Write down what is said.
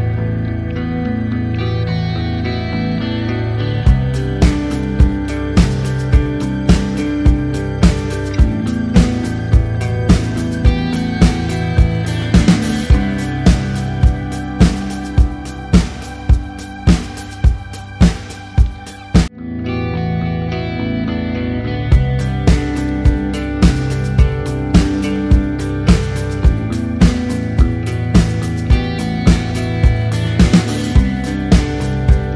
(no speech)